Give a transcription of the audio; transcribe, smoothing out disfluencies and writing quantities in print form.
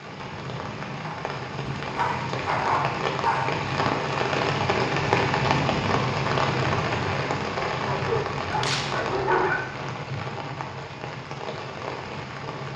(no speech)